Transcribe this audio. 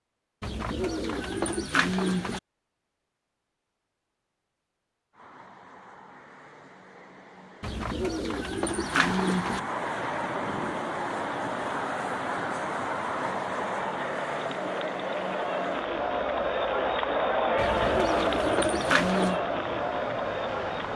(no speech)